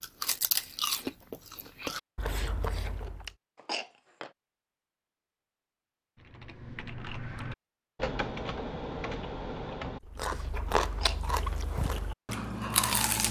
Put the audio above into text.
(no speech)